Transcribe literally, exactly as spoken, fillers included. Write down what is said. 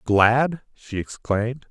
"Glad?" she exclaimed.